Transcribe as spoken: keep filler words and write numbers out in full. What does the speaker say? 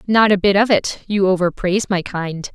Not a bit of it. You overpraise my kind.